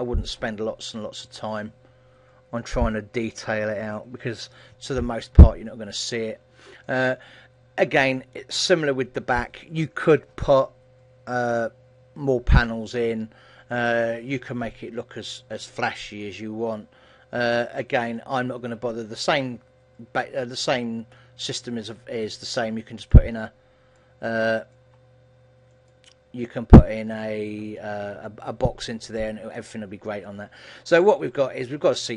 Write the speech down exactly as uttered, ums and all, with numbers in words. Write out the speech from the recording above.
I wouldn't spend lots and lots of time on trying to detail it out, because to the most part you're not going to see it. Uh, again, it's similar with the back. You could put uh, more panels in. Uh, you can make it look as, as flashy as you want. Uh, again, I'm not going to bother. The same uh, the same system is is the same. You can just put in a uh, you can put in a, uh, a a box into there, and everything will be great on that. So what we've got is we've got a seat